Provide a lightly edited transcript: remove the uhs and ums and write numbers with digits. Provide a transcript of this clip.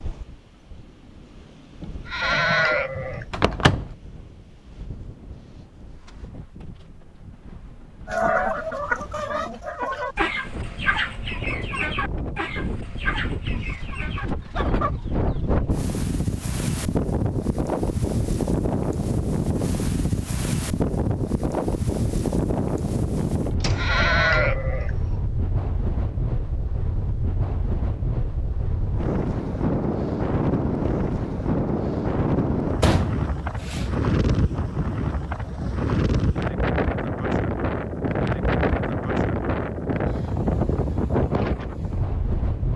(no speech)